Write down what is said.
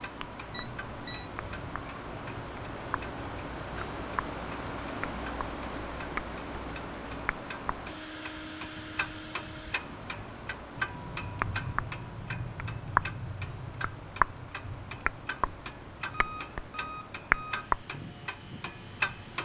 (no speech)